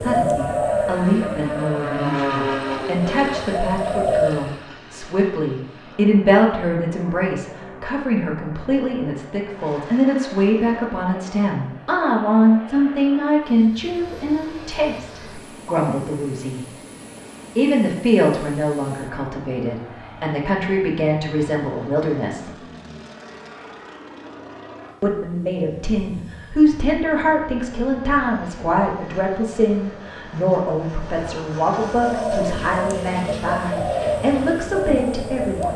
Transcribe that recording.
Cut a leaf bent lower than usual and touched the patchwork girdle. Swiftly, it enveloped her in its embrace, covering her completely in its thick folds, and then it swayed back upon its stem. I want something I can chew and taste, grumbled the woozy. Even the fields were no longer cultivated, and the country began to resemble a wilderness. Woodman made of tin, whose tender heart thinks killing time is quite a dreadful sin, nor old Professor Wogglebug, who's highly magnified and looks so big to everyone.